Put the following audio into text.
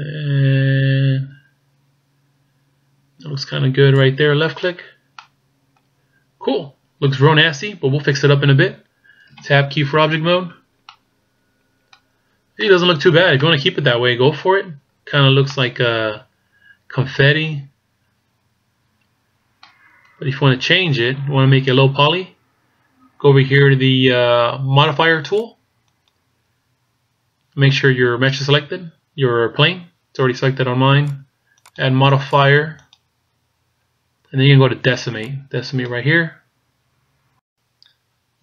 That looks kind of good right there. Left click. Cool. Looks real nasty, but we'll fix it up in a bit. Tab key for object mode. It doesn't look too bad. If you want to keep it that way, go for it. Kind of looks like confetti. But if you want to change it, you want to make it low poly, go over here to the modifier tool. Make sure your mesh is selected, your plane. It's already selected on mine. Add modifier. And then you can go to decimate. Decimate right here.